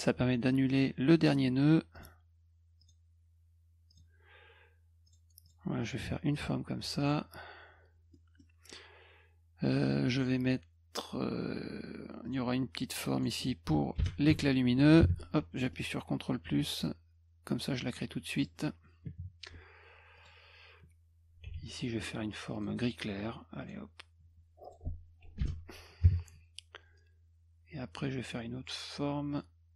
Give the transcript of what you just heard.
Ça permet d'annuler le dernier nœud. Voilà, je vais faire une forme comme ça. Je vais mettre... il y aura une petite forme ici pour l'éclat lumineux. Hop, j'appuie sur CTRL+. Comme ça, je la crée tout de suite. Ici, je vais faire une forme gris clair. Allez, hop. Et après, je vais faire une autre forme.